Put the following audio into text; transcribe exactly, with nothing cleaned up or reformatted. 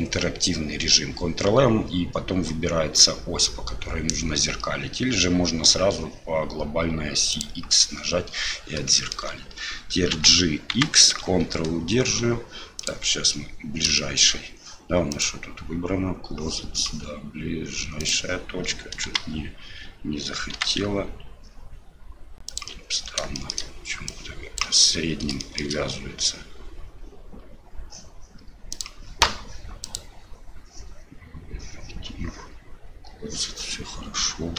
интерактивный режим контрол-эм, и потом выбирается ось, по которой нужно зеркалить. Или же можно сразу по глобальной оси X нажать и отзеркалить. Теперь джи икс, контрол удерживаю. Так, сейчас мы ближайший. Да, у нас что тут выбрано? Closets, да, ближайшая точка. Что-то не, не захотела. Странно, почему-то с средним привязывается. Все хорошо.